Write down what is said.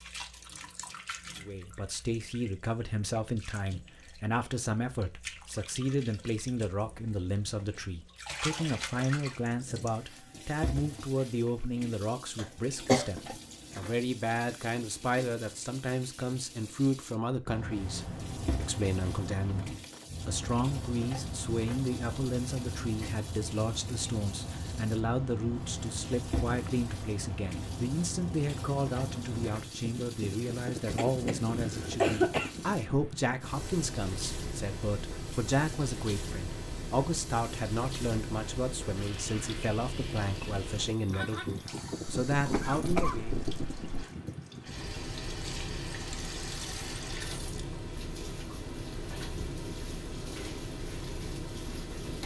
way, but Stacy recovered himself in time and after some effort succeeded in placing the rock in the limbs of the tree. Taking a final glance about, Tad moved toward the opening in the rocks with brisk step. A very bad kind of spider that sometimes comes in fruit from other countries, explained Uncle Daniel. A strong breeze swaying the upper limbs of the tree had dislodged the stones and allowed the roots to slip quietly into place again. The instant they had crawled out into the outer chamber, they realized that all was not as it should be. "I hope Jack Hopkins comes," said Bert, for Jack was a great friend. August Stout had not learned much about swimming since he fell off the plank while fishing in Meadow Brook, so that out in the way,